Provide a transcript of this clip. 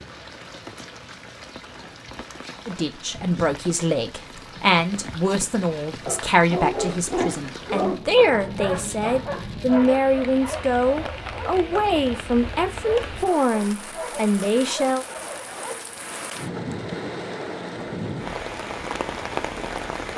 the ditch and broke his leg. And, worse than all, was carried back to his prison. And there, they said, the merry winds go, away from every horn, and they shall...